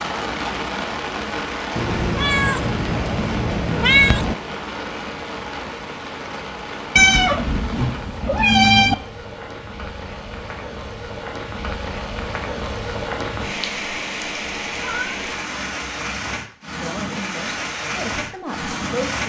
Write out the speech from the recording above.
Set them up.